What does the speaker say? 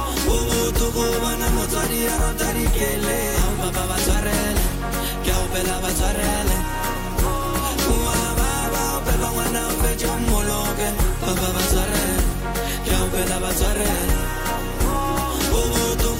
(no speech)